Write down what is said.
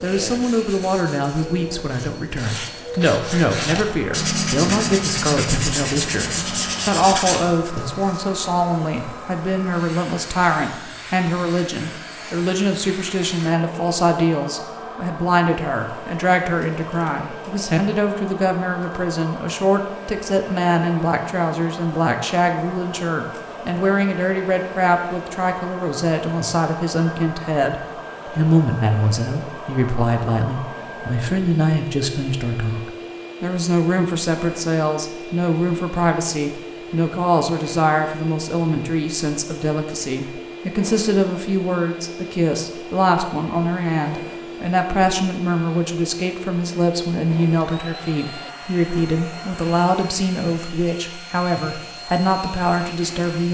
There is someone over the water now who weeps when I don't return. No, never fear. They'll not get the Scarlet Pimpernel this journey. That awful oath, sworn so solemnly, had been her relentless tyrant, and her religion, the religion of superstition and of false ideals, had blinded her and dragged her into crime. It was handed over to the governor of the prison, a short, thick-set man in black trousers and black shag woolen shirt, and wearing a dirty red cap with tricolor rosette on the side of his unkempt head. "In a moment, mademoiselle," he replied lightly. "My friend and I have just finished our talk." There was no room for separate cells, no room for privacy, no cause or desire for the most elementary sense of delicacy. It consisted of a few words, a kiss, the last one, on her hand, and that passionate murmur which had escaped from his lips when he knelt at her feet, he repeated, with a loud, obscene oath which, however, had not the power to disturb the